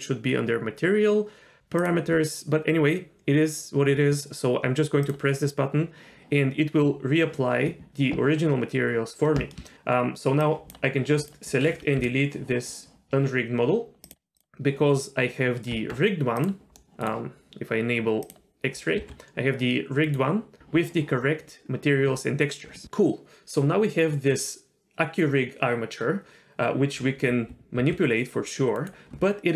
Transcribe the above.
should be under material parameters. But anyway, it is what it is. So I'm just going to press this button and it will reapply the original materials for me. So now I can just select and delete this unrigged model because I have the rigged one. If I enable X-ray, I have the rigged one with the correct materials and textures. Cool. So now we have this AccuRig armature, which we can manipulate for sure, but it